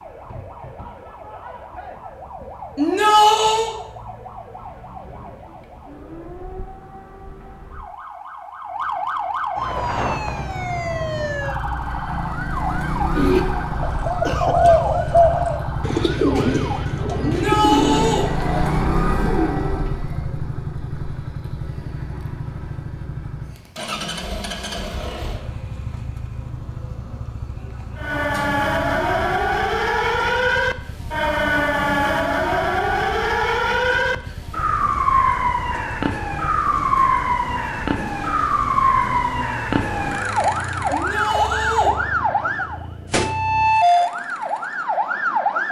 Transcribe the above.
No!